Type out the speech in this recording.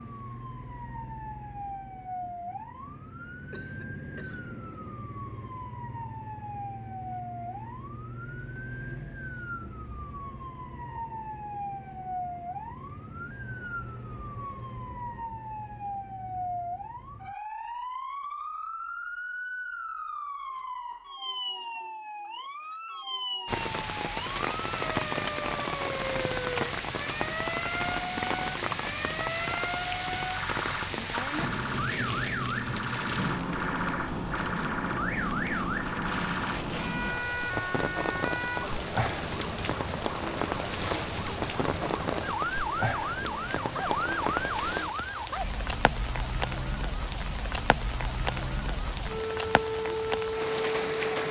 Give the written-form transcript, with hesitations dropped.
(no speech)